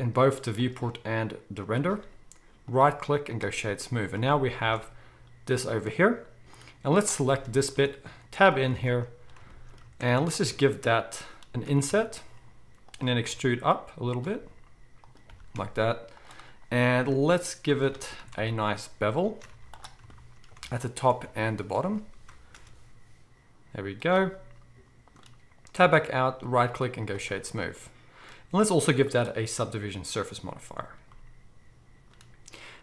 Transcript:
in both the viewport and the render. Right click and go shade smooth. And now we have this over here. And let's select this bit, tab in here, and let's just give that an inset and then extrude up a little bit like that. And let's give it a nice bevel at the top and the bottom. There we go. Tab back out, right click and go shade smooth. And let's also give that a subdivision surface modifier.